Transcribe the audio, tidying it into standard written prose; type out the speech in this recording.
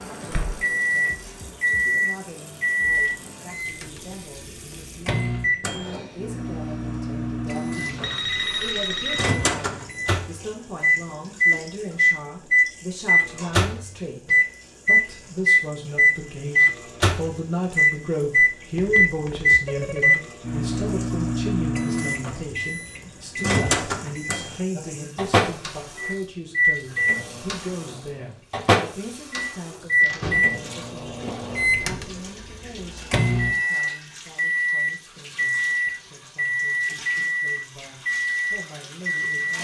The stone point long, slender and sharp, the shaft round and straight. But this was not the case, for the Knight of the Grove, hearing voices near him, instead of continuing his lamentation, stood up and exclaimed in a distant but courteous tone, "Who goes there?" This is the time for settling the for my lady